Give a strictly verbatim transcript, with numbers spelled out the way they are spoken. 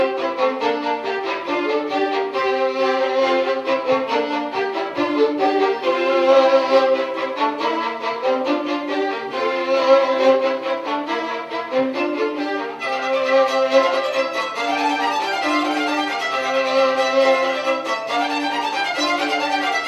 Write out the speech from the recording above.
(no speech)